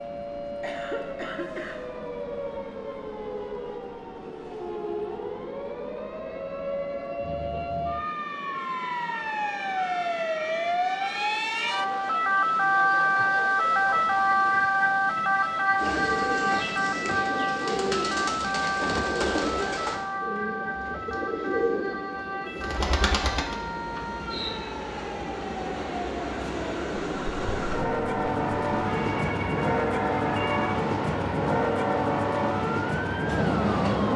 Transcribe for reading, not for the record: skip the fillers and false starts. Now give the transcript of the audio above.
(no speech)